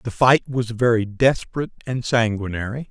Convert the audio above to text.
The fight was very desperate and sanguinary.